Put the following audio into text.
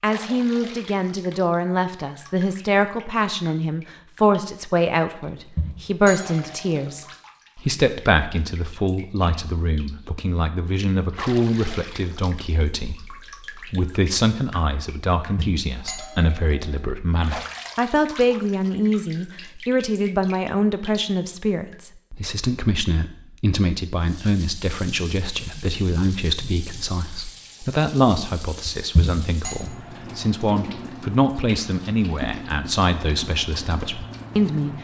As he moved again to the door and left us, the hysterical passion in him forced its way outward. He burst into tears. He stepped back into the full light of the room, looking like the vision of a cool, reflective Don Quixote, with the sunken eyes of a dark enthusiast and a very deliberate manner. I felt vaguely uneasy, irritated by my own depression of spirits. The Assistant Commissioner intimated by an earnest, deferential gesture that he was anxious to be concise. But that last hypothesis was unthinkable, since one could not place them anywhere outside those special establishments. Me